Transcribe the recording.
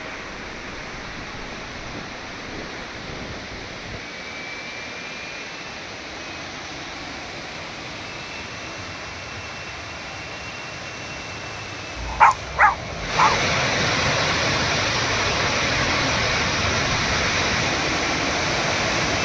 (no speech)